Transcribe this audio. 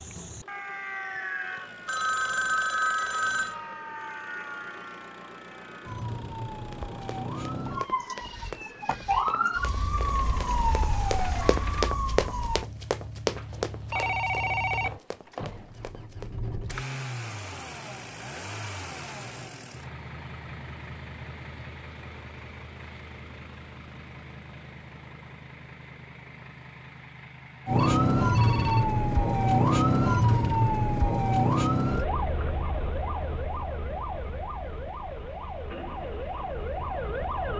(no speech)